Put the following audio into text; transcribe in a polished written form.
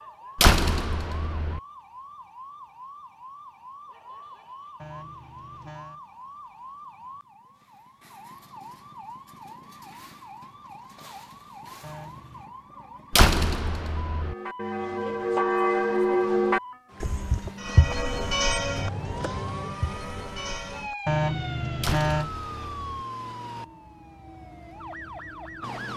(no speech)